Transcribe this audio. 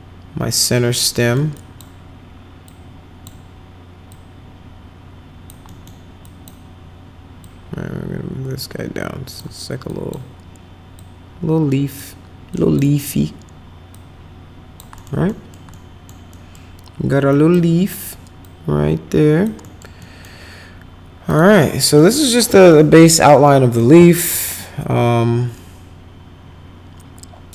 my center stem. All right, we're gonna move this guy down. So it's like a little leafy. All right, we got our little leaf right there. All right, so this is just the base outline of the leaf.